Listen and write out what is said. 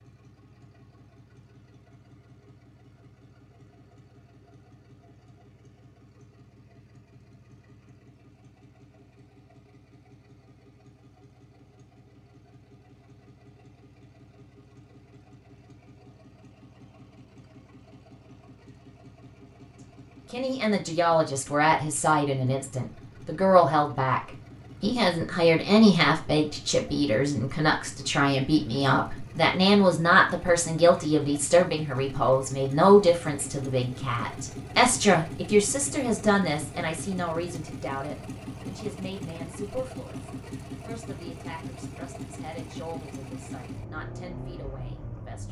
Kenny and the geologist were at his side in an instant. The girl held back. He hasn't hired any half-baked chip eaters and Canucks to try and beat me up. That Nan was not the person guilty of disturbing her repose made no difference to the big cat. Estra, if your sister has done this, and I see no reason to doubt it, then she has made Nan superfluous. First of the attackers thrust his head and shoulders at his sight, not 10 feet away.